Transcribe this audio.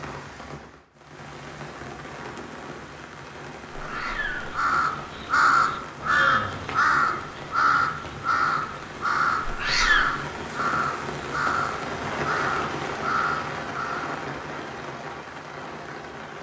(no speech)